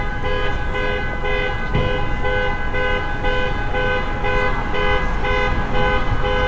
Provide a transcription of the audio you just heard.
(no speech)